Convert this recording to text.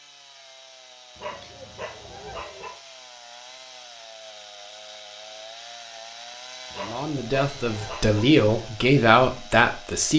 On the death of Delisle, gave out that the